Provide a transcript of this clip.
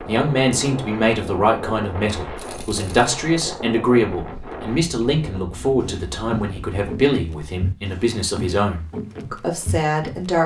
The young man seemed to be made of the right kind of metal, was industrious and agreeable, and Mr. Lincoln looked forward to the time when he could have Billy with him in a business of his own. Of sad and dark